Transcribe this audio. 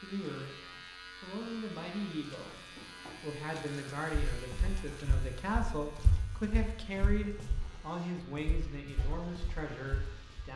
Fear, only the mighty eagle, who had been the guardian of the princess and of the castle, could have carried on his wings the enormous treasure